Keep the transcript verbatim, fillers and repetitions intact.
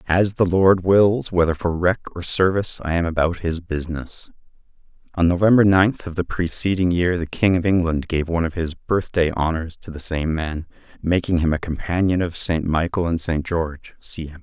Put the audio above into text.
As the Lord wills, whether for wreck or service, I am about his business. On November ninth of the preceding year, the King of England gave one of his birthday honours to the same man, making him a companion of Saint Michael and Saint George, C M